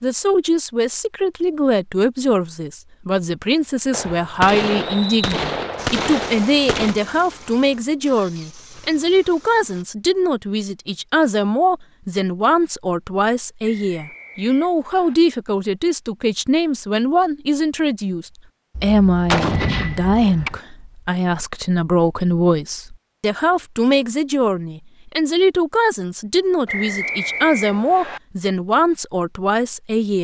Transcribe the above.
The soldiers were secretly glad to observe this, but the princesses were highly indignant. It took a day and a half to make the journey, and the little cousins did not visit each other more than once or twice a year. You know how difficult it is to catch names when one is introduced. "Am I dying?" I asked in a broken voice. They have to make the journey, and the little cousins did not visit each other more than once or twice a year.